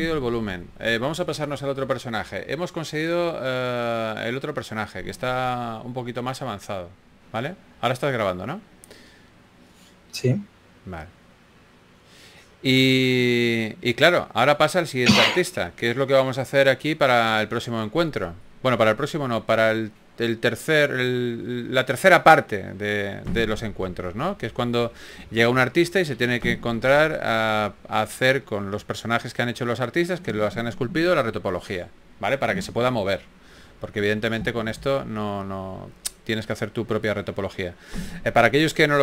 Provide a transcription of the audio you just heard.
el volumen. Vamos a pasarnos al otro personaje. Hemos conseguido el otro personaje, que está un poquito más avanzado, ¿vale? Ahora estás grabando, ¿no? Sí. Vale. Y claro, ahora pasa el siguiente artista, que es lo que vamos a hacer aquí para el próximo encuentro. Bueno, para el próximo no, para la tercera parte de los encuentros, ¿no? Que es cuando llega un artista y se tiene que encontrar a hacer con los personajes que han hecho los artistas, que los han esculpido, la retopología, ¿vale? Para que se pueda mover, porque evidentemente con esto no tienes que hacer tu propia retopología. Para aquellos que no lo